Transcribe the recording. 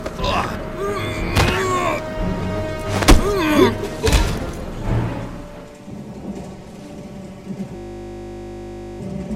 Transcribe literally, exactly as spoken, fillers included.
(no speech)